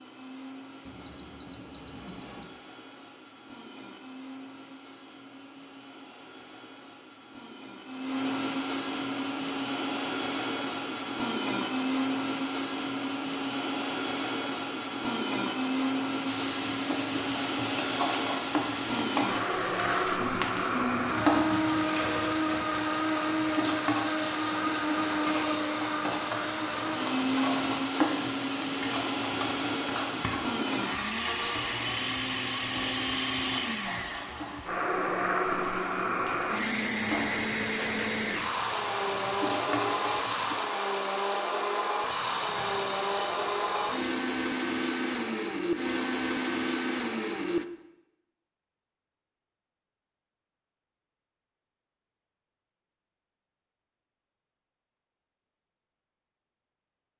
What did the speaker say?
(no speech)